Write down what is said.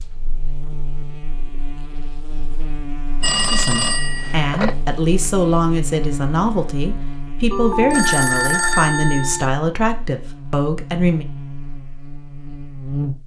And, at least so long as it is a novelty, people very generally find the new style attractive, vogue, and